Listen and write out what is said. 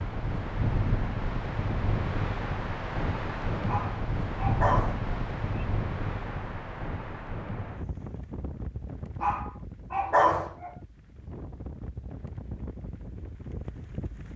(no speech)